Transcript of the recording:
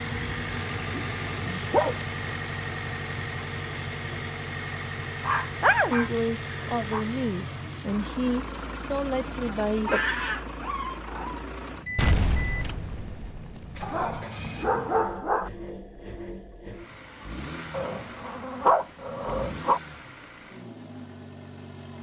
Angry over me, and he so let me by.